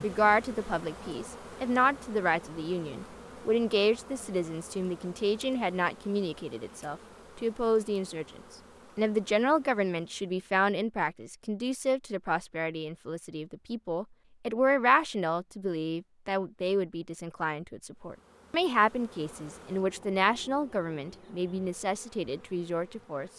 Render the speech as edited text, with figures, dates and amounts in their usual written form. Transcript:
regard to the public peace, if not to the rights of the Union, would engage the citizens to whom the contagion had not communicated itself, to oppose the insurgents. And if the general government should be found in practice conducive to the prosperity and felicity of the people, it were irrational to believe that they would be disinclined to its support. There may happen cases in which the national government may be necessitated to resort to force